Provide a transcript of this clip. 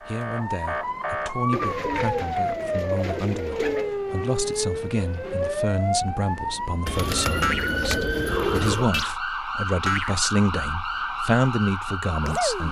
Here and there, a tawny brook crackled out from among the underwood, and lost itself again in the ferns and brambles upon the further side of the forest. But his wife, a ruddy, bustling dame, found the needful garments and